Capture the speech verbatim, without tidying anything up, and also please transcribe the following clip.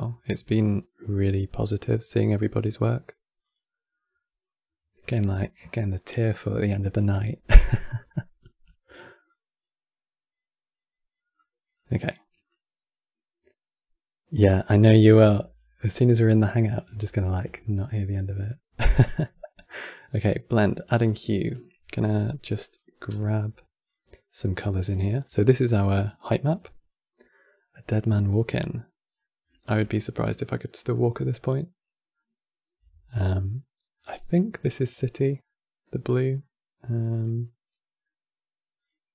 It's been really positive seeing everybody's work. Getting like, getting the tearful at the end of the night. Okay. Yeah, I know you will. As soon as we're in the hangout, I'm just gonna like not hear the end of it. Okay, blend, adding hue. Gonna just grab some colors in here. So this is our height map. A dead man walking. I would be surprised if I could still walk at this point. Um, I think this is city, the blue. Um,